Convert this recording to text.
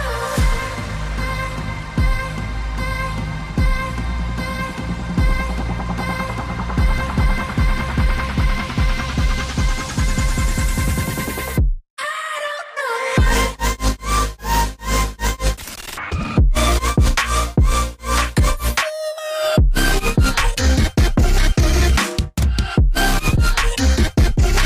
(no speech)